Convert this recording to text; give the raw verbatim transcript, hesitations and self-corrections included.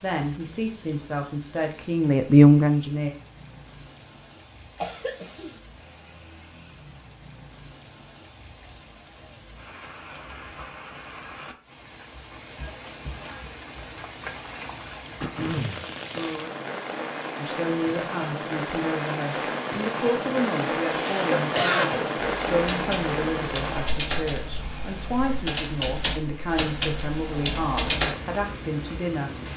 Then he seated himself and stared keenly at the young engineer. And showing you the hands sweeping overhead. In the course of a month we had fallen on Sunday, going home with Elizabeth after church, and twice Missus North, in the kindness of her motherly heart, had asked him to dinner.